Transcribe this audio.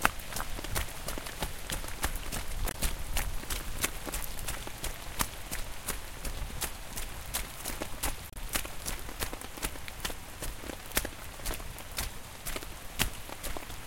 (no speech)